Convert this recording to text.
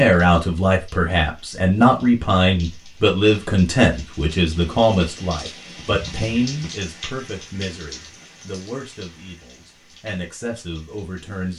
out of life perhaps, and not repine, but live content, which is the calmest life. But pain is perfect misery, the worst of evils, and excessive overturns